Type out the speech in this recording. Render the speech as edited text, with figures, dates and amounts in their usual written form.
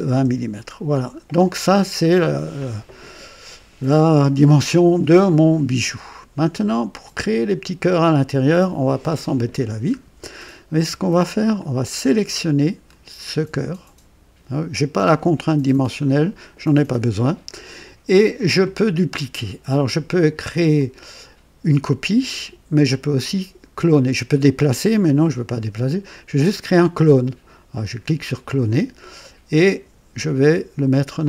20 mm. Voilà, donc ça c'est la dimension de mon bijou. Maintenant, pour créer les petits cœurs à l'intérieur, on ne va pas s'embêter la vie. Mais ce qu'on va faire, on va sélectionner ce cœur. Je n'ai pas la contrainte dimensionnelle, j'en ai pas besoin. Et je peux dupliquer. Alors je peux créer une copie, mais je peux aussi cloner. Je peux déplacer, mais non, je ne veux pas déplacer. Je vais juste créer un clone. Alors je clique sur cloner et je vais le mettre